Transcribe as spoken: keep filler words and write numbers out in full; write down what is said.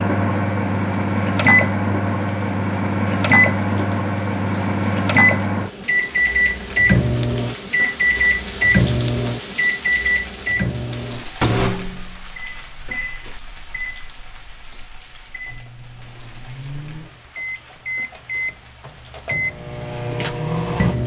(no speech)